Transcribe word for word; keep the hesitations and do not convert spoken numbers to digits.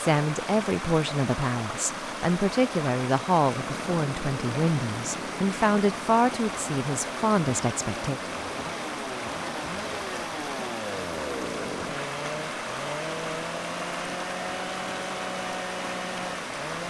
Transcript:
examined every portion of the palace, and particularly the hall with the four and twenty windows, and found it far to exceed his fondest expectations.